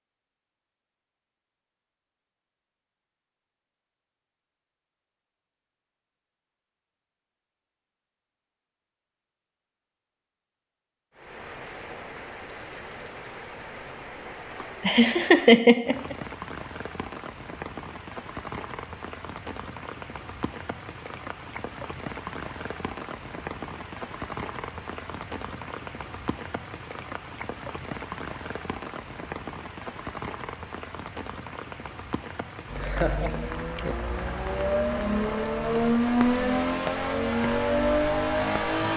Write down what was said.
(no speech)